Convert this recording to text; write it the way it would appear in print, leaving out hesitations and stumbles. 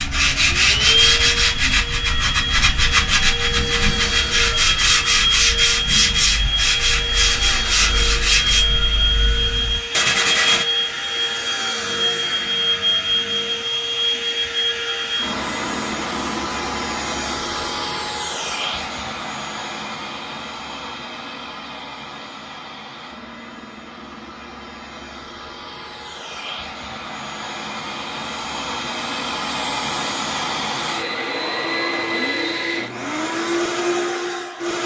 (no speech)